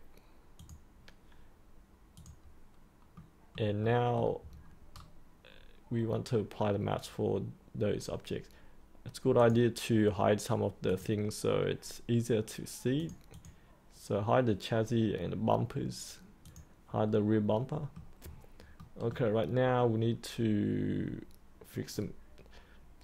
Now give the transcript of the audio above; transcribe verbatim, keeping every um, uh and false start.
And now we want to apply the maps for those objects. It's a good idea to hide some of the things so it's easier to see. So hide the chassis and the bumpers, hide the rear bumper. Okay, right now we need to fix them.